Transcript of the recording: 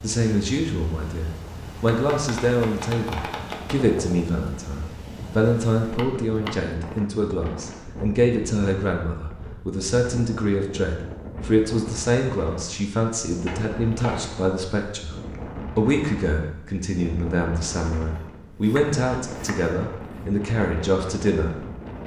The same as usual, my dear. My glass is there on the table. Give it to me, Valentine. Valentine poured the orangeade into a glass and gave it to her grandmother with a certain degree of dread, for it was the same glass she fancied that had been touched by the spectre. A week ago, continued Madame de Saint-Méran, we went out together in the carriage after dinner.